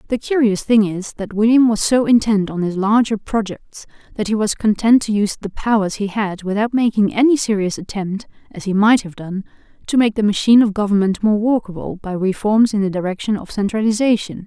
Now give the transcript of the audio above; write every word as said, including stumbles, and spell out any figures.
The curious thing is that William was so intent on his larger projects that he was content to use the powers he had without making any serious attempt, as he might have done, to make the machine of government more workable by reforms in the direction of centralization.